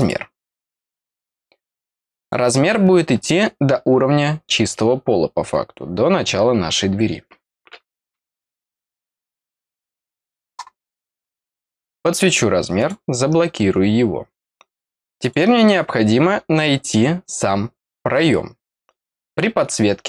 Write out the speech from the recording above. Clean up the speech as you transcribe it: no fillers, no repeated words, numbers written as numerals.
размер. Размер будет идти до уровня чистого пола по факту, до начала нашей двери. Подсвечу размер, заблокирую его. Теперь мне необходимо найти сам проем. При подсветке